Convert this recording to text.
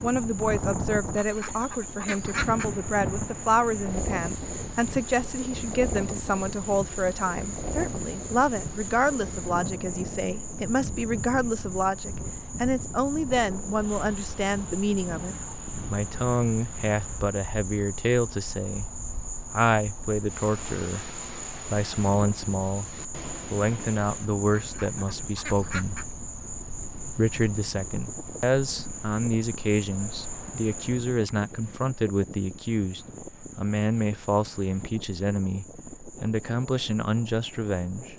One of the boys observed that it was awkward for him to crumble the bread with the flowers in his hands, and suggested he should give them to someone to hold for a time. "Certainly, love it, regardless of logic, as you say. It must be regardless of logic, and it's only then one will understand the meaning of it." My tongue hath but a heavier tale to say. I play the torturer, by small and small, lengthen out the worst that must be spoken. Richard II. As, on these occasions, the accuser is not confronted with the accused, a man may falsely impeach his enemy, and accomplish an unjust revenge.